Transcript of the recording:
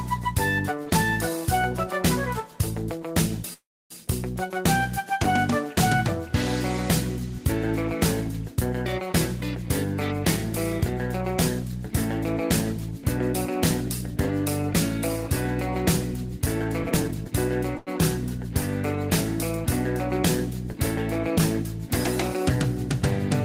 (no speech)